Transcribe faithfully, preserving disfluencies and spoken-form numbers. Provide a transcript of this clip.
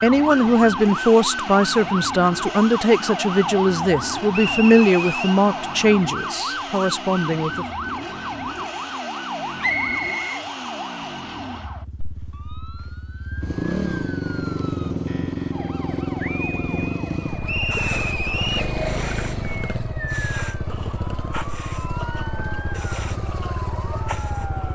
Anyone who has been forced by circumstance to undertake such a vigil as this will be familiar with the marked changes corresponding with the...